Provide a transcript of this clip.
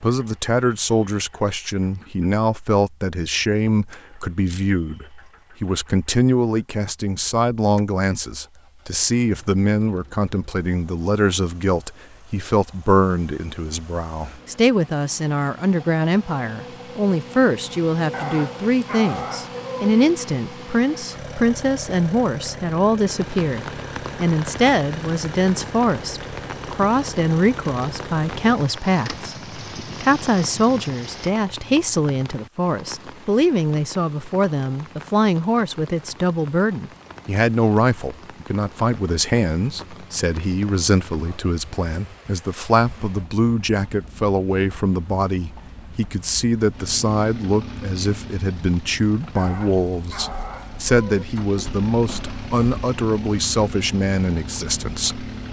Because of the tattered soldier's question, he now felt that his shame could be viewed. He was continually casting sidelong glances to see if the men were contemplating the letters of guilt he felt burned into his brow. Stay with us in our underground empire. Only first you will have to do 3 things. In an instant, prince, princess, and horse had all disappeared, and instead was a dense forest, crossed and recrossed by countless paths. Kotzai's soldiers dashed hastily into the forest, believing they saw before them the flying horse with its double burden. He had no rifle. He could not fight with his hands, said he resentfully to his plan. As the flap of the blue jacket fell away from the body, he could see that the side looked as if it had been chewed by wolves. Said that he was the most unutterably selfish man in existence.